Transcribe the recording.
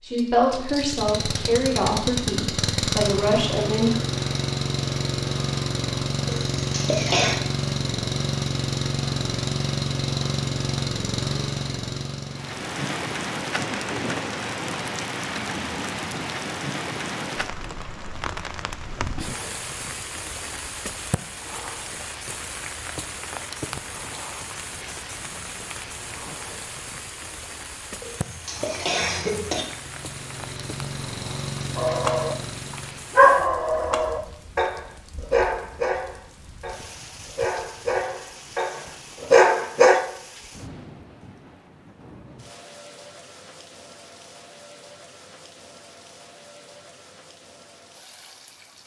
She felt herself carried off her feet by the rush of wind.